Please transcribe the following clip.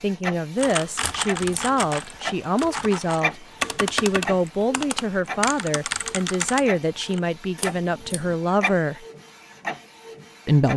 Thinking of this, she almost resolved, that she would go boldly to her father and desire that she might be given up to her lover.